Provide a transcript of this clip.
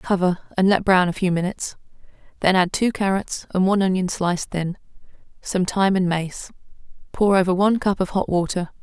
Cover and let brown a few minutes. Then add 2 carrots and 1 onion sliced thin, some thyme and mace. Pour over 1 cup of hot water